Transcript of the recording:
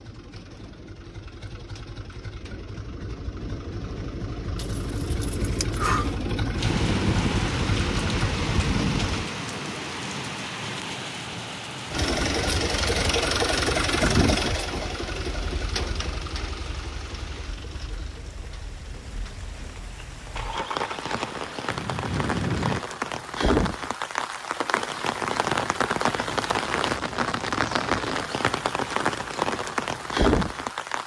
(no speech)